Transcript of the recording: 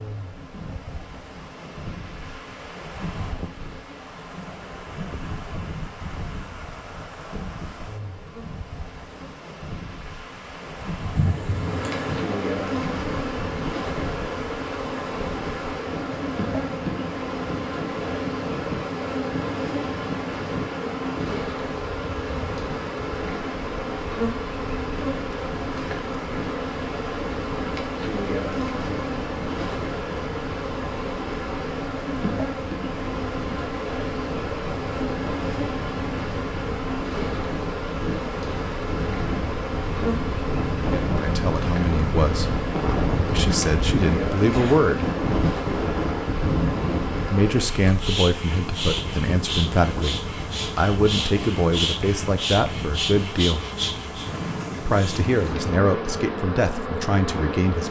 When I tell her how many it was, she said she didn't believe a word. The major scanned the boy from head to foot, then answered emphatically, "I wouldn't take a boy with a face like that for a good deal." Surprised to hear of his narrow escape from death from trying to regain his